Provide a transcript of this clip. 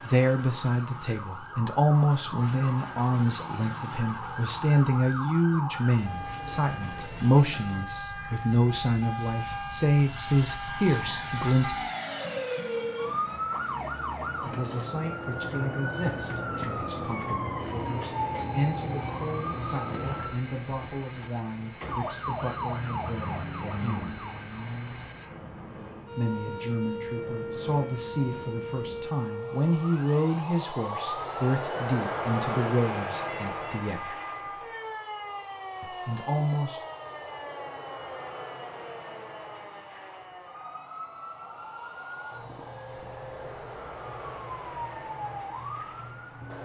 There beside the table, and almost within arm's length of him, was standing a huge man, silent, motionless, with no sign of life save his fierce glint. It was a sight which gave a zest to his comfortable quarters, and to the cold fowl and the bottle of wine which the butler had ready for him. Many a German trooper saw the sea for the first time when he rode his horse girth deep into the waves at Dieppe. And almost